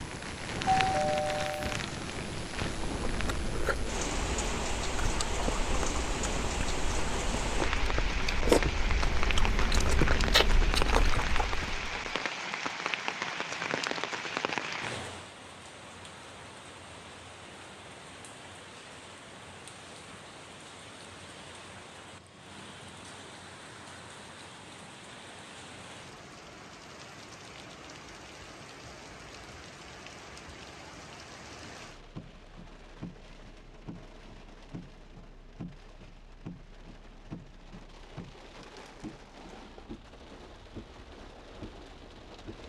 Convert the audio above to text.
(no speech)